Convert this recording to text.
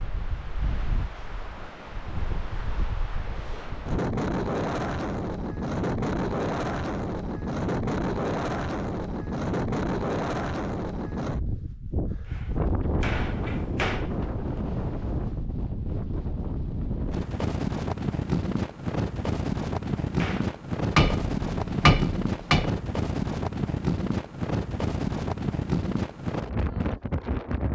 (no speech)